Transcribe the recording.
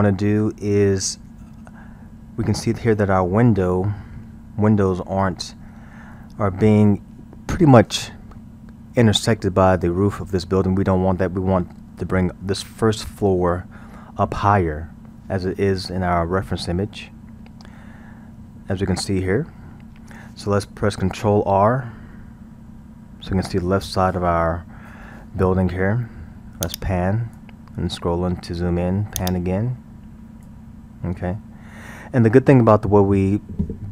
want to do is, we can see here that our windows are being pretty much intersected by the roof of this building. We don't want that. We want to bring this first floor up higher as it is in our reference image, as we can see here. So let's press Control R so you can see the left side of our building here. Let's pan and scroll in to zoom in, pan again. Okay, and the good thing about the way we